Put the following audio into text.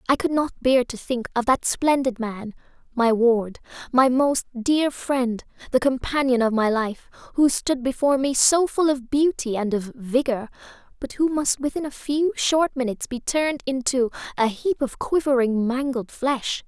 I could not bear to think of that splendid man, my ward, my most dear friend, the companion of my life, who stood before me so full of beauty and of vigour, but who must within a few short minutes be turned into a heap of quivering mangled flesh.